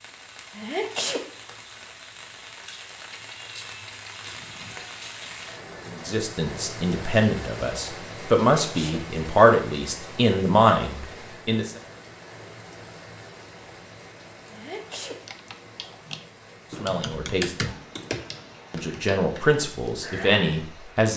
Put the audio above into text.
え、existence independent of us, but must be, in part at least, in the mind. In the smelling or tasting. General principles, if any, has